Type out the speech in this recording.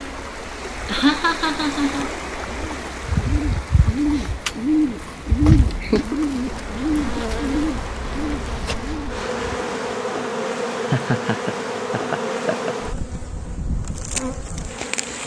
(no speech)